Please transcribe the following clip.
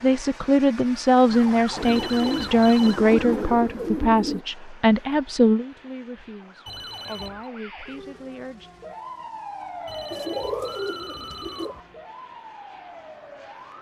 They secluded themselves in their staterooms during the greater part of the passage, and absolutely refused, although I repeatedly urged them.